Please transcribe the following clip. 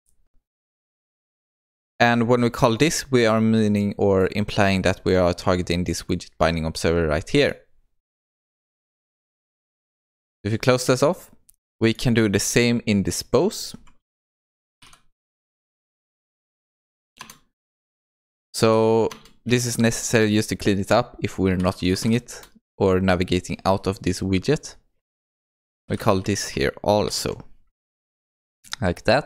And when we call this, we are meaning or implying that we are targeting this widget binding observer right here. If we close this off, we can do the same in dispose. So this is necessary just to clean it up if we're not using it or navigating out of this widget. We call this here also, like that.